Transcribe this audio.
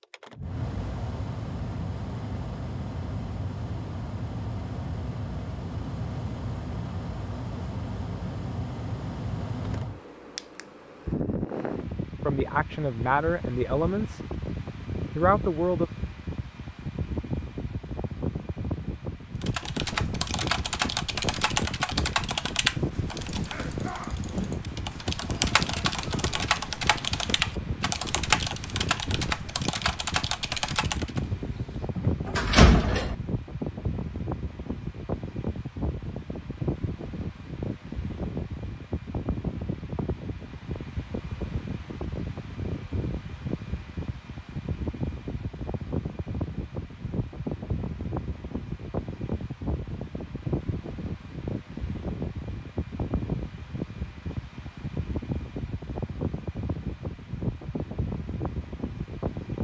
From the action of matter and the elements, throughout the world of